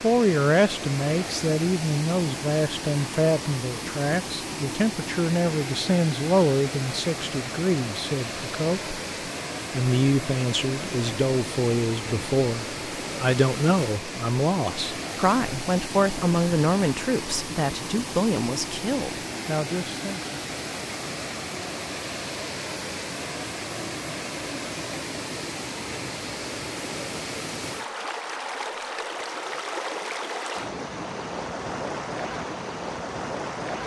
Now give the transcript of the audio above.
Fourier estimates that even in those vast unfathomable tracts, the temperature never descends lower than 60 degrees, said Procope. And the youth answered, as dolefully as before, I don't know, I'm lost. Cry went forth among the Norman troops that Duke William was killed. Now just think.